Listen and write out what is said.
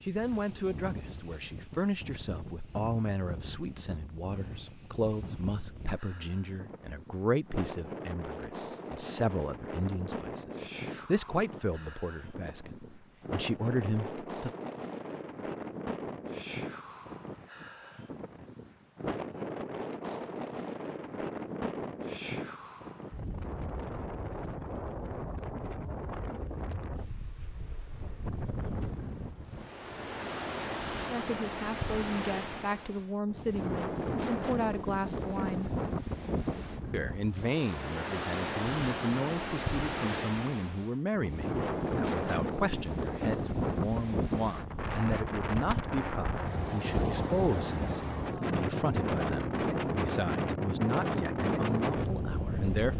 She then went to a druggist, where she furnished herself with all manner of sweet-scented waters, cloves, musk, pepper, ginger, and a great piece of ambergris, and several other Indian spices. This quite filled the porter's basket, and she ordered him to directed his half-frozen guest back to the warm sitting room and poured out a glass of wine. In vain represented to him that the noise proceeded from some women who were merry-making, that without question their heads were warm with wine, and that it would not be proper he should expose himself to be affronted by them. Besides, it was not yet an unlawful hour, and therefore